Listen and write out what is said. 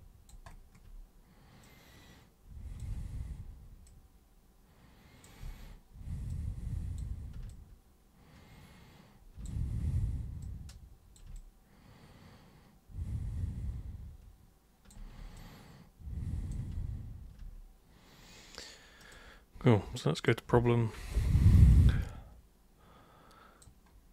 Cool, so let's go to problem